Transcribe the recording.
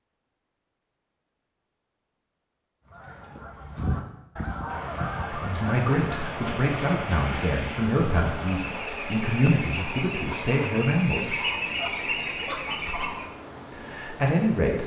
Migrate, which breaks out now and again from their localities in communities of hitherto stay-at-home animals. At any rate,